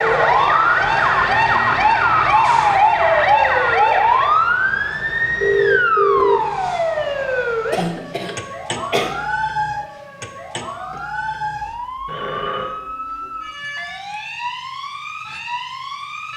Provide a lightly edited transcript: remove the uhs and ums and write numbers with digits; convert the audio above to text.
(no speech)